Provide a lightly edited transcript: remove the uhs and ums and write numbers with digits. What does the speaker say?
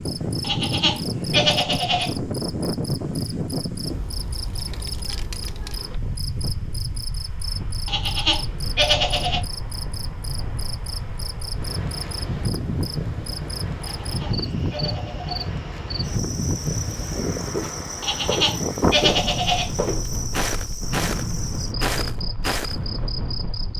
(no speech)